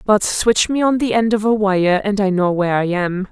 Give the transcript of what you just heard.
but switch me on the end of a wire and I know where I am.